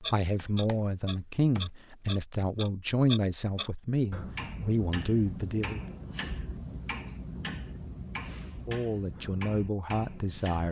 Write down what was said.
I have more than a king, and if thou wilt join thyself with me, we will do the devil all that your noble heart desires.